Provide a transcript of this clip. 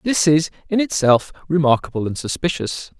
This is, in itself, remarkable and suspicious.